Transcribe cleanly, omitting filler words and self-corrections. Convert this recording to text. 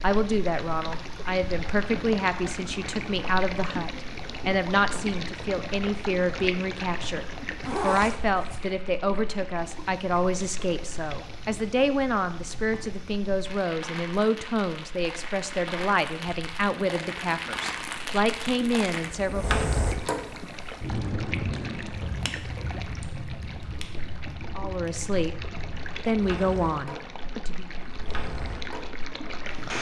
I will do that, Ronald. I have been perfectly happy since you took me out of the hut, and have not seemed to feel any fear of being recaptured, for I felt that if they overtook us, I could always escape so. As the day went on, the spirits of the Fingos rose, and in low tones they expressed their delight at having outwitted the Kaffirs. Light came in, and several... all are asleep. Then we go on.